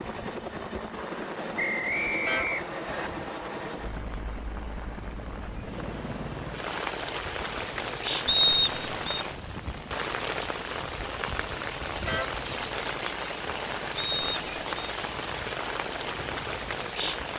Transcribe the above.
(no speech)